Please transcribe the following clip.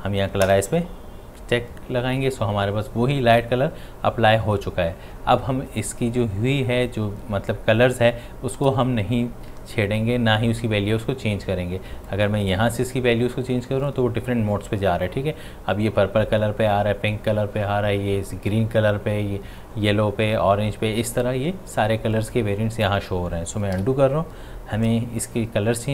हम यहाँ कलराइज पे चेक लगाएंगे। सो हमारे पास वही लाइट कलर अप्लाई हो चुका है। अब हम इसकी जो हुई है जो मतलब कलर्स है उसको हम नहीं छेड़ेंगे, ना ही उसकी वैल्यूज़ को चेंज करेंगे। अगर मैं यहाँ से इसकी वैल्यूज़ को चेंज करूँ तो वो डिफरेंट मोड्स पे जा रहा है, ठीक है। अब ये पर्पल कलर पे आ रहा है, पिंक कलर पे आ रहा है, ये ग्रीन कलर पे, ये येलो पे, ऑरेंज पे, इस तरह ये सारे कलर्स के वेरिएंट्स यहाँ शो हो रहे हैं। सो मैं अंडू कर रहा हूँ, हमें इसके कलर्स